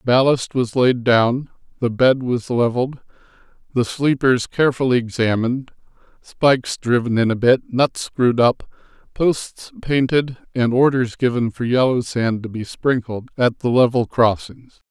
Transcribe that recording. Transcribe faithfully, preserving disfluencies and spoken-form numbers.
Ballast was laid down, the bed was leveled, the sleepers carefully examined, spikes driven in a bit, nuts screwed up, posts painted, and orders given for yellow sand to be sprinkled at the level crossings.